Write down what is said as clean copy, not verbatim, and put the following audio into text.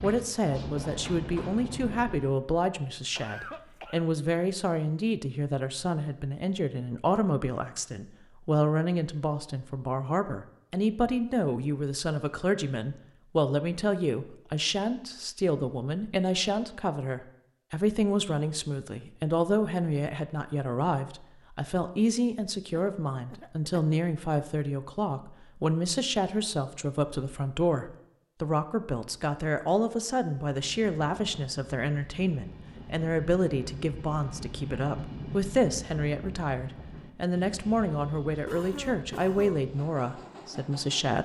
What it said was that she would be only too happy to oblige Mrs. Shad, and was very sorry indeed to hear that her son had been injured in an automobile accident while running into Boston from Bar Harbor. Anybody know you were the son of a clergyman? Well, let me tell you, I shan't steal the woman, and I shan't covet her. Everything was running smoothly, and although Henriette had not yet arrived, I felt easy and secure of mind until nearing 5:30 o'clock, when Mrs. Shad herself drove up to the front door. The Rockerbilts got there all of a sudden by the sheer lavishness of their entertainment and their ability to give bonds to keep it up. With this, Henriette retired, and the next morning on her way to early church, I waylaid Nora, said Mrs. Shad.